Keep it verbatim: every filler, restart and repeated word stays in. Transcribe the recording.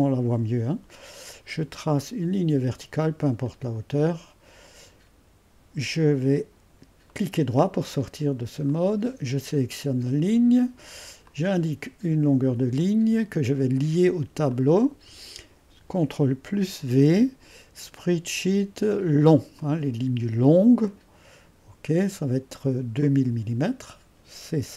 On la voit mieux. Hein. Je trace une ligne verticale, peu importe la hauteur. Je vais cliquer droit pour sortir de ce mode. Je sélectionne la ligne. J'indique une longueur de ligne que je vais lier au tableau. contrôle plus V. Spreadsheet long. Hein, les lignes longues. Ok, ça va être deux mille millimètres. C'est